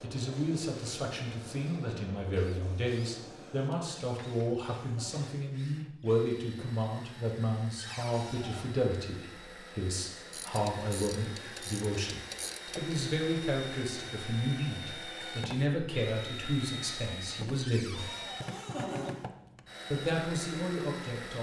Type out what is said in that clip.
It is a real satisfaction to feel that in my very young days there must, after all, have been something in me worthy to command that man's half-bitter fidelity, his half-ironic devotion. It was very characteristic of him indeed, that he never cared at whose expense he was living. But that was the only object of